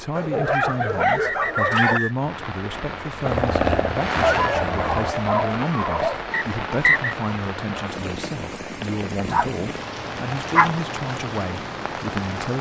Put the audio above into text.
Tidy into his own hands, has merely remarked with a respectful firmness, "That instruction will place them under an omnibus. You had better confine your attention to yourself, you will want it all," and has driven his charge away with an intelligent